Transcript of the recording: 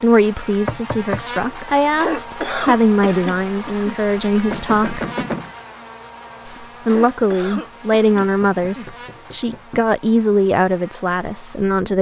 "And were you pleased to see her struck?" I asked, having my designs and encouraging his talk. And luckily, lighting on her mother's, she got easily out of its lattice and onto the